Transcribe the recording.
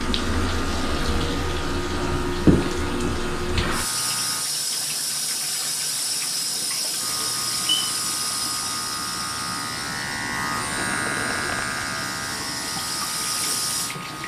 (no speech)